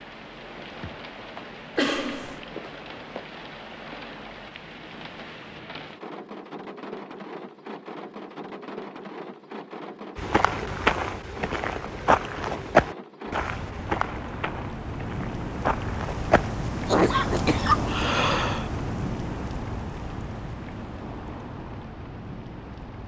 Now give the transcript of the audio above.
(no speech)